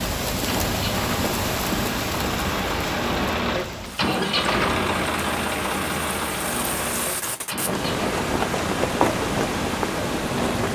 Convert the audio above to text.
(no speech)